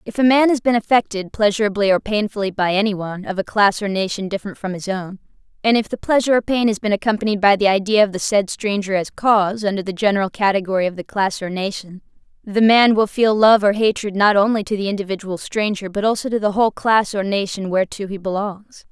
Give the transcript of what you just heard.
If a man has been affected pleasurably or painfully by anyone of a class or nation different from his own, and if the pleasure or pain has been accompanied by the idea of the said stranger as cause under the general category of the class or nation, the man will feel love or hatred not only to the individual stranger but also to the whole class or nation whereto he belongs.